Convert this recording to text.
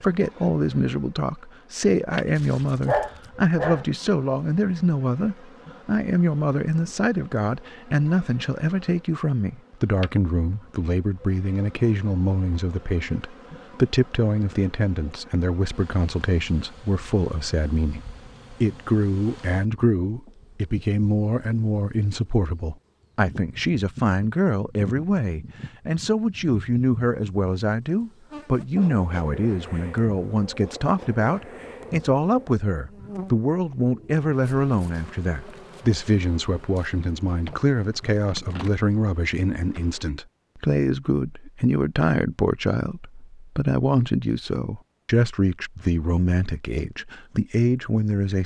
Forget all this miserable talk. Say, I am your mother. I have loved you so long, and there is no other. I am your mother in the sight of God, and nothing shall ever take you from me. The darkened room, the labored breathing and occasional moanings of the patient, the tiptoeing of the attendants and their whispered consultations were full of sad meaning. It grew and grew. It became more and more insupportable. I think she's a fine girl every way, and so would you if you knew her as well as I do. But you know how it is when a girl once gets talked about. It's all up with her. The world won't ever let her alone after that. This vision swept Washington's mind clear of its chaos of glittering rubbish in an instant. Play is good, and you are tired, poor child. But I wanted you so. Just reached the romantic age, the age when there is a